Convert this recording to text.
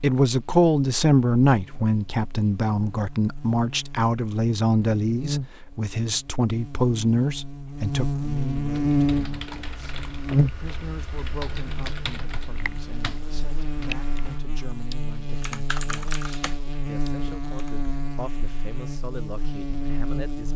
It was a cold December night when Captain Baumgarten marched out of Les Andelys with his 20 prisoners and took the main road. Prisoners were broken up into parties and sent back into Germany by different routes. The essential content of the famous soliloquy Hamlet is